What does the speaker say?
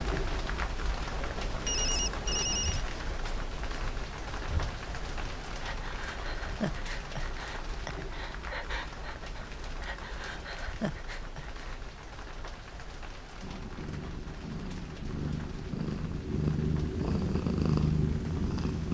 (no speech)